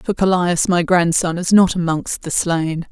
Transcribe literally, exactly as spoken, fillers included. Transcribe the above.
For Callias my grandson is not amongst the slain.